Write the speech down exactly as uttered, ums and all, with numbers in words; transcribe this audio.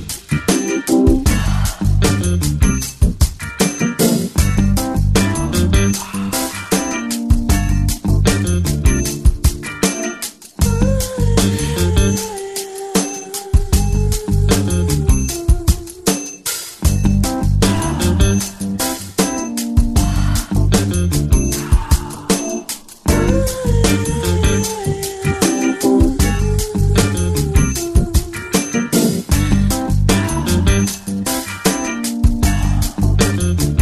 (no speech)